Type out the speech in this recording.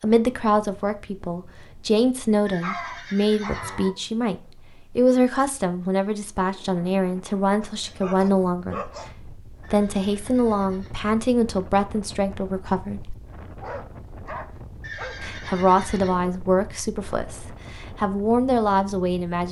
Amid the crowds of work people, Jane Snowdon made what speed she might. It was her custom, whenever dispatched on an errand, to run till she could run no longer, then to hasten along, panting until breath and strength were recovered. Have wrought to devise work superfluous, have worn their lives away in imagination.